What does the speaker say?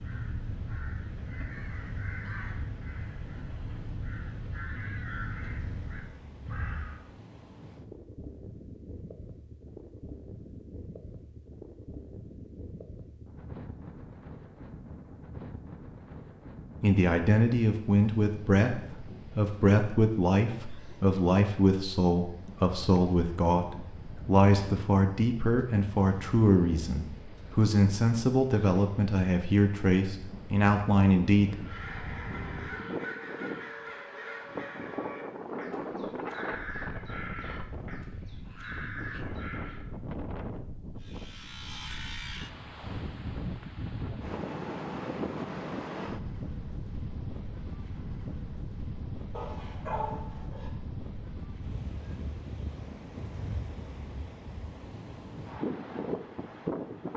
in the identity of wind with breath with life, of life with soul, of soul with God, lies the far deeper and far truer reason, whose insensible development I have here traced, in outline indeed.